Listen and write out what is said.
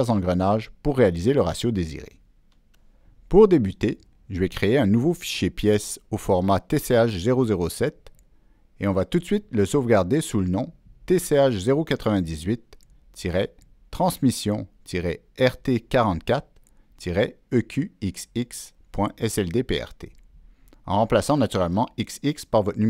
engrenages pour réaliser le ratio désiré. Pour débuter, je vais créer un nouveau fichier pièces au format TCH007 et on va tout de suite le sauvegarder sous le nom TCH098-transmission-RT44-EQXX.SLDPRT, en remplaçant naturellement XX par votre numéro